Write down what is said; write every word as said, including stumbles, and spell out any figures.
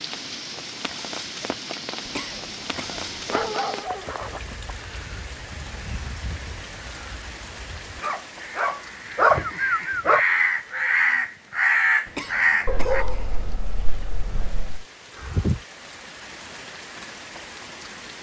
(no speech)